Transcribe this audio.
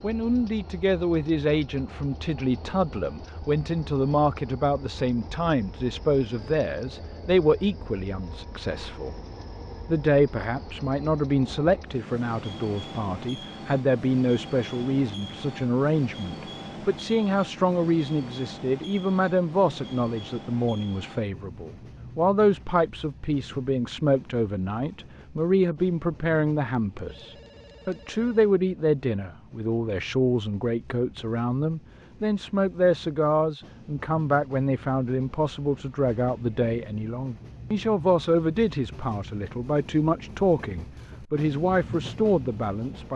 When Undi, together with his agent from Tiddly Tudlem, went into the market about the same time to dispose of theirs, they were equally unsuccessful. The day, perhaps, might not have been selected for an out-of-doors party had there been no special reason for such an arrangement, but seeing how strong a reason existed, even Madame Voss acknowledged that the morning was favourable. While those pipes of peace were being smoked overnight, Marie had been preparing the hampers. At 2 they would eat their dinner, with all their shawls and greatcoats around them, then smoke their cigars and come back when they found it impossible to drag out the day any longer. Michel Voss overdid his part a little by too much talking, but his wife restored the balance by